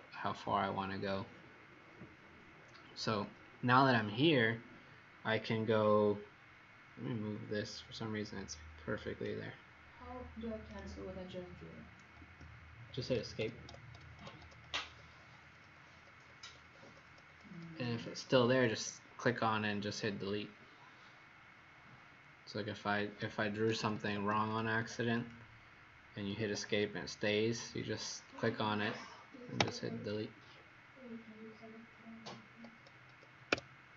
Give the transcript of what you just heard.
how far I want to go. So now that I'm here, I can go, let me move this, for some reason it's perfectly there. How do I cancel what I just drew? Just hit escape. And if it's still there, just click on it and just hit delete. So like if I drew something wrong on accident and you hit escape and it stays, you just click on it and just hit delete.